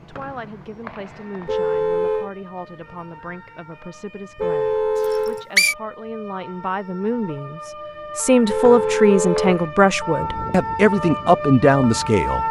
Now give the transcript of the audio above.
Twilight had given place to moonshine when the party halted upon the brink of a precipitous glen, which, as partly enlightened by the moonbeams, seemed full of trees and tangled brushwood. Have everything up and down the scale.